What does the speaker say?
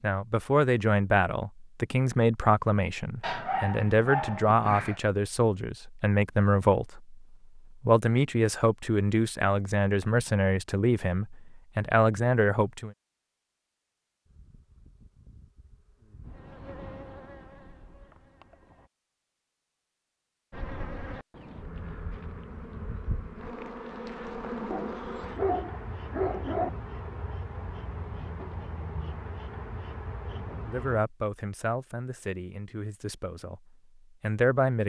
Now, before they joined battle, the kings made proclamation, and endeavored to draw off each other's soldiers and make them revolt. While Demetrius hoped to induce Alexander's mercenaries to leave him, and Alexander hoped to deliver up both himself and the city into his disposal, and thereby mitigate